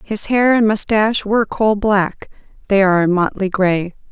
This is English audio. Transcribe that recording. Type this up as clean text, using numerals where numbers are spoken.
His hair and mustache were coal black. They are a motley gray.